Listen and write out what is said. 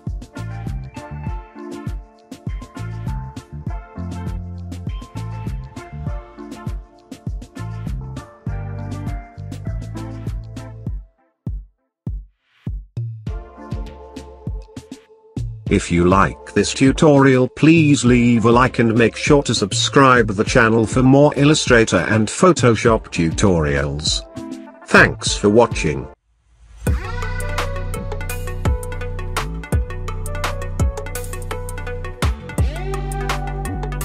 If you like this tutorial, please leave a like and make sure to subscribe the channel for more Illustrator and Photoshop tutorials. Thanks for watching.